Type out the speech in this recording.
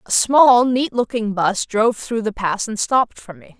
A small, neat-looking bus drove through the pass and stopped for me.